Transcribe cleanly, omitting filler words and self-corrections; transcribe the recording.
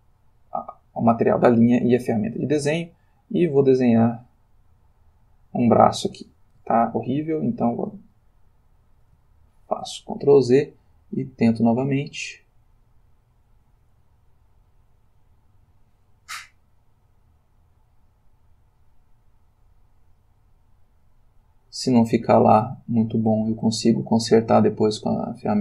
o material da linha e a ferramenta de desenho e vou desenhar um braço aqui. Tá horrível, então faço Ctrl Z e tento novamente. Se não ficar lá muito bom, eu consigo consertar depois com a ferramenta